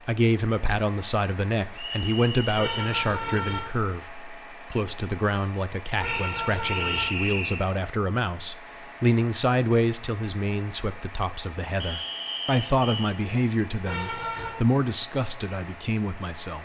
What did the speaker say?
I gave him a pat on the side of the neck, and he went about in a sharp-driven curve, close to the ground like a cat when scratchingly she wheels about after a mouse, leaning sideways till his mane swept the tops of the heather. I thought of my behavior to them, the more disgusted I became with myself.